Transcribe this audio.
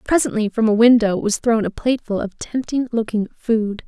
Presently from a window was thrown a plateful of tempting-looking food.